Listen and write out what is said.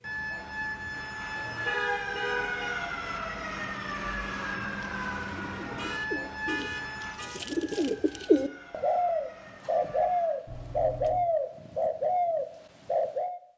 (no speech)